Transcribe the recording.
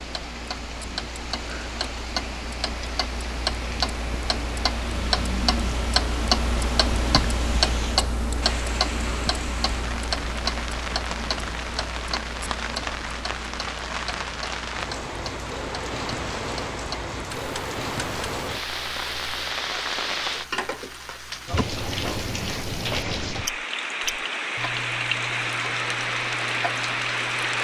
(no speech)